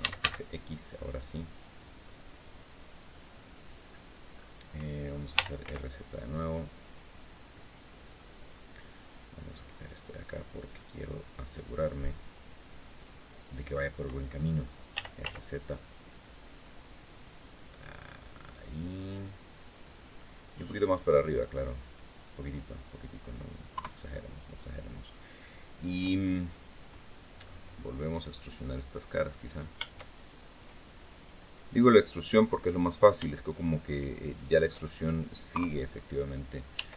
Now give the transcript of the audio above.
X ahora sí. Vamos a hacer RZ de nuevo. Vamos a quitar esto de acá porque quiero asegurarme de que vaya por el buen camino. RZ ahí y un poquito más para arriba, claro, poquitito, no exageremos. Y volvemos a extrusionar estas caras, quizá. Digo la extrusión porque es lo más fácil, es que como que ya la extrusión sigue efectivamente